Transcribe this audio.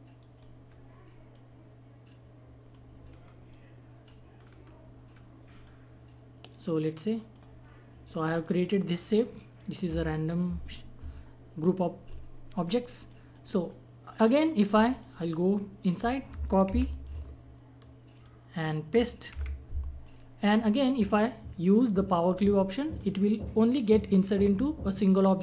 So let's say, so I have created this shape. This is a random group of objects. So again, if I'll go inside, copy and paste, and again if I use the power glue option, it will only get inserted into a single object.